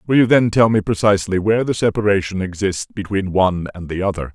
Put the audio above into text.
Will you then tell me precisely where the separation exists between one and the other?